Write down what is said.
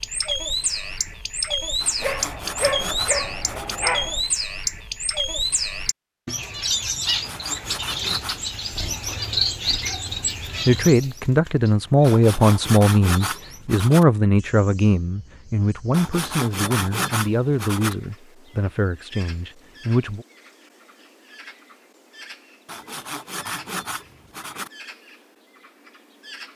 The trade, conducted in a small way upon small means, is more of the nature of a game, in which one person is the winner and the other the loser, than a fair exchange, in which